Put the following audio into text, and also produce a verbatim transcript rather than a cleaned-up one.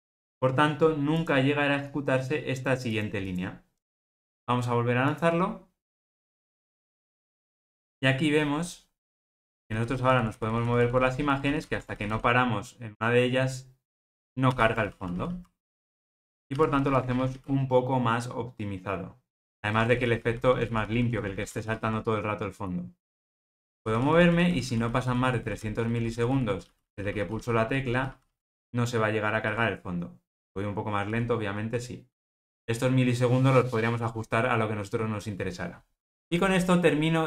Por tanto, nunca llegará a ejecutarse esta siguiente línea. Vamos a volver a lanzarlo. Y aquí vemos que nosotros ahora nos podemos mover por las imágenes, que hasta que no paramos en una de ellas no carga el fondo. Y por tanto lo hacemos un poco más optimizado. Además de que el efecto es más limpio que el que esté saltando todo el rato el fondo. Puedo moverme y si no pasan más de trescientos milisegundos desde que pulso la tecla, no se va a llegar a cargar el fondo. Voy un poco más lento, obviamente sí. Estos milisegundos los podríamos ajustar a lo que a nosotros nos interesara. Y con esto termino